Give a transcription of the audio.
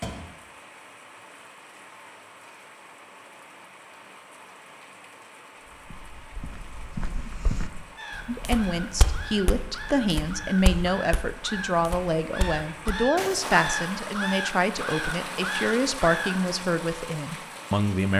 And winced. He licked the hands and made no effort to draw the leg away. The door was fastened, and when they tried to open it, a furious barking was heard within. Among the